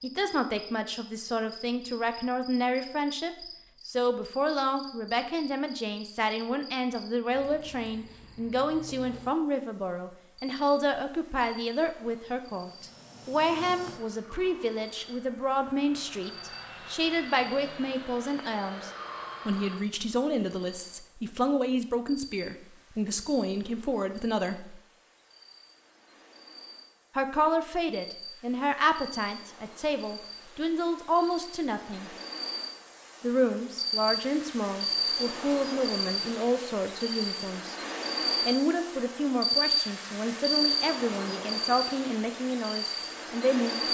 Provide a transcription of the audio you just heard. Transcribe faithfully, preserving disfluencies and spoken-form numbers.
It does not take much of this sort of thing to wreck an ordinary friendship, so before long Rebecca and Emma Jane sat in one end of the railway train and going to and from Riverboro, and Huldah occupied the other with her court. Wareham was a pretty village with a broad main street, shaded by great maples and elms. When he had reached his own end of the lists, he flung away his broken spear, and Gascoyne came forward with another. Her colour faded, and her appetite, at table, dwindled almost to nothing. The rooms, large and small, were full of noblemen in all sorts of uniforms. And would have put a few more questions when suddenly everyone began talking and making a noise, and they moved